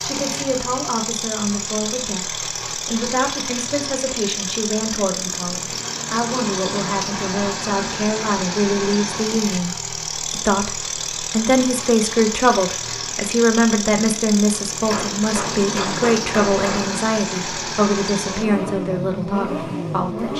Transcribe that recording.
She could see a tall officer on the forward deck, and without an instant's hesitation, she ran toward him, calling, "I wonder what will happen to her if South Carolina really leaves the Union," he thought, and then his face grew troubled, as he remembered that Mr. and Mrs. Fulton must be in great trouble and anxiety over the disappearance of their little daughter, all that